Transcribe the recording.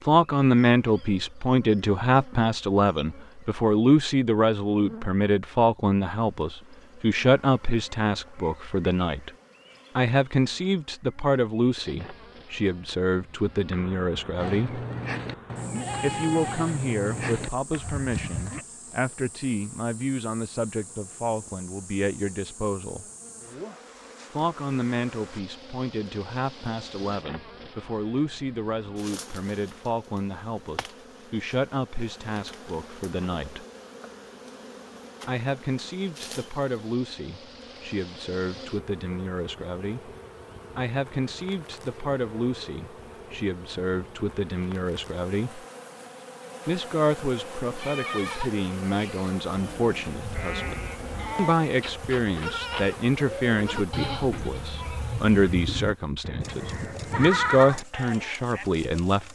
Clock on the mantelpiece pointed to 11:30 before Lucy the Resolute permitted Falkland the Helpless to shut up his task-book for the night. "I have conceived the part of Lucy," she observed with the demurest gravity. "If you will come here, with Papa's permission, after tea, my views on the subject of Falkland will be at your disposal." Clock on the mantelpiece pointed to 11:30 before Lucy the Resolute permitted Falkland the Helpless to shut up his task-book for the night. "I have conceived the part of Lucy," she observed with the demurest gravity. "I have conceived the part of Lucy," she observed with the demurest gravity. Miss Garth was prophetically pitying Magdalen's unfortunate husband. By experience, that interference would be hopeless under these circumstances. Miss Garth turned sharply and left